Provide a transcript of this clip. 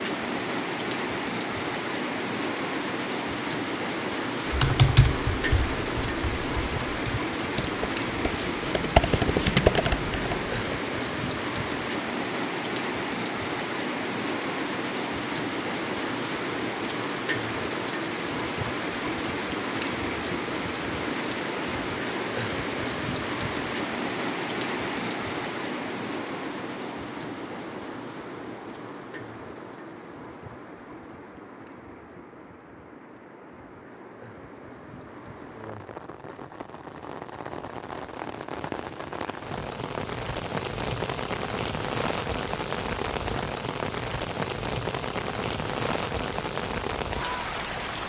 (no speech)